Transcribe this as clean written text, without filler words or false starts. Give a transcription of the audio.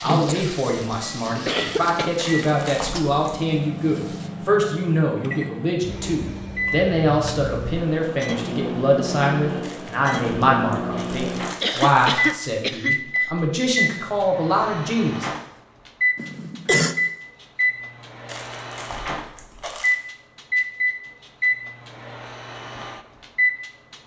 I'll wait for you, my smarty. If I catch you about that school, I'll tan you good. First, you know, you'll get religion, too. Then they all stuck a pin in their fingers to get blood to sign with, and I made my mark on paper. Why, said he, a magician could call up a lot of genies.